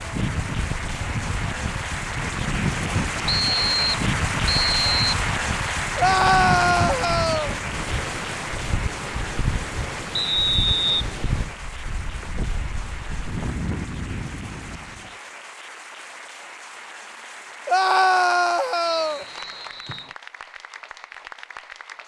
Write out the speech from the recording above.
(no speech)